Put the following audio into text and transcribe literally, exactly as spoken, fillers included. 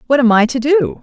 What am I to do?